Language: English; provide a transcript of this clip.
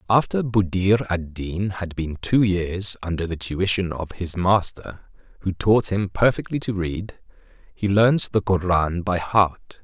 After Budīr ad-Din had been 2 years under the tuition of his master, who taught him perfectly to read, he learns the Quran by heart.